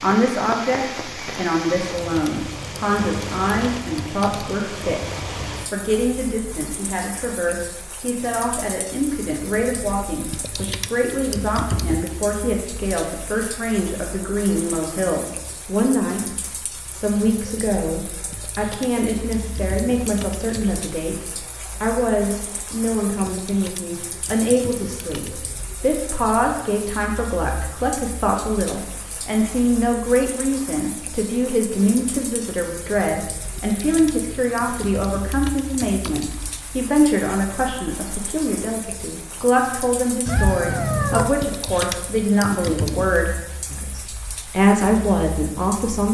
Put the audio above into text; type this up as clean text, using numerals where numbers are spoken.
On this object, and on this alone, Hans's eyes and thoughts were fixed. Forgetting the distance he had to traverse, he set off at an impudent rate of walking, which greatly exhausted him before he had scaled the first range of the green low hills. One night, some weeks ago, I can, if necessary, make myself certain of the date, I was, no uncommon thing with me, unable to sleep. This pause gave time for Gluck to collect his thoughts a little, and seeing no great reason to view his diminutive visitor with dread, and feeling his curiosity overcome his amazement, he ventured on a question of peculiar delicacy. Gluck told them his story, of which, of course, they did not believe a word. As I was in office on